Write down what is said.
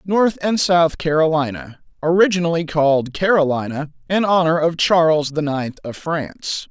North and South Carolina, originally called Carolina in honor of Charles IX of France.